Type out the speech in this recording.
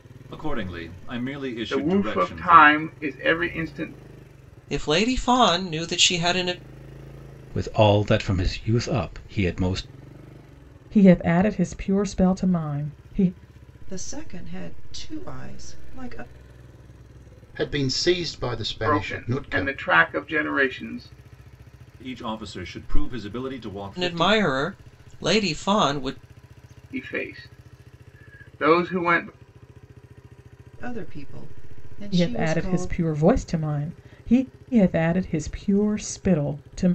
Accordingly, I merely issued direction. The woof of time is every instant. If Lady Fawn knew that she had an... With all that from his youth up he had most... He hath added his pure spell to mine. The second had 2 eyes, like a... Had been seized by the Spanish at Nootka. And the track of generations. Each officer should prove his ability to walk... An admirer, Lady Fawn would... Effaced. Those who went... Other people. And he hath added his pure voice to mine. He hath added his pure spittle to